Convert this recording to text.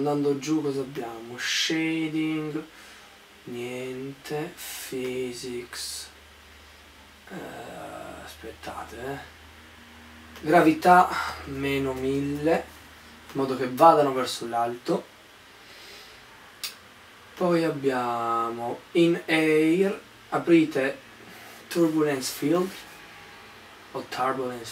Andando giù cosa abbiamo? Shading, niente, physics, aspettate, gravità meno 1000, in modo che vadano verso l'alto. Poi abbiamo in air, aprite turbulence field o turbulence